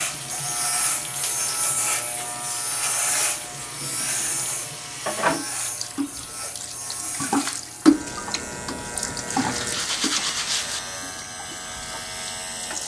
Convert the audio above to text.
(no speech)